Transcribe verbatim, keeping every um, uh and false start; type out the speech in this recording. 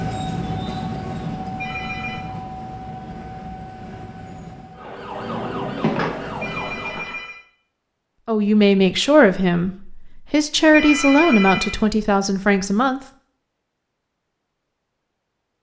Oh, you may make sure of him. His charities alone amount to twenty thousand francs a month.